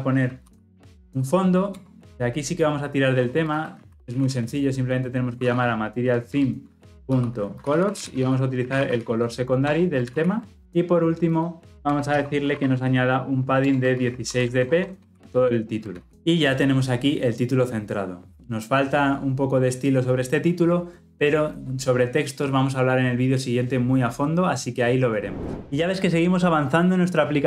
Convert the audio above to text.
poner un fondo. De aquí sí que vamos a tirar del tema. Es muy sencillo, simplemente tenemos que llamar a materialTheme.colors y vamos a utilizar el color secondary del tema. Y por último vamos a decirle que nos añada un padding de 16 dp todo el título. Y ya tenemos aquí el título centrado. Nos falta un poco de estilo sobre este título, pero sobre textos vamos a hablar en el vídeo siguiente muy a fondo, así que ahí lo veremos. Y ya ves que seguimos avanzando en nuestra aplicación.